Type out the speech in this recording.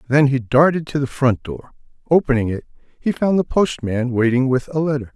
Then he darted to the front door. Opening it, he found the postman waiting with a letter.